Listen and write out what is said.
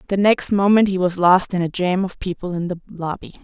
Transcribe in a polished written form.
The next moment he was lost in a jam of people in the lobby.